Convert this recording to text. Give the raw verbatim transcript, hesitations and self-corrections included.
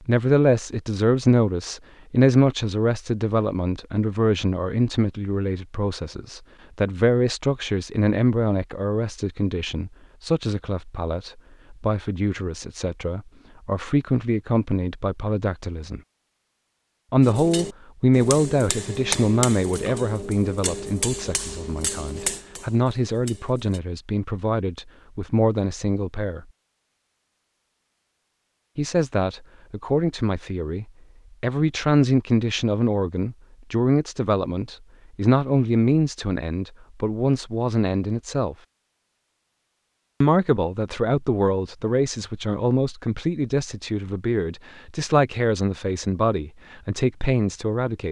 Nevertheless, it deserves notice, inasmuch as arrested development and reversion are intimately related processes, that various structures in an embryonic or arrested condition, such as a cleft palate, bifid uterus, et cetera, are frequently accompanied by polydactylism. On the whole, we may well doubt if additional mammae would ever have been developed in both sexes of mankind, had not his early progenitors been provided with more than a single pair. He says that, according to my theory, every transient condition of an organ, during its development, is not only a means to an end, but once was an end in itself. Remarkable that throughout the world, the races which are almost completely destitute of a beard dislike hairs on the face and body, and take pains to eradicate